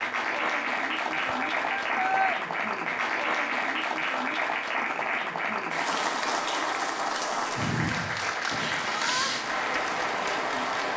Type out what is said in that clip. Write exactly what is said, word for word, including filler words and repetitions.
(no speech)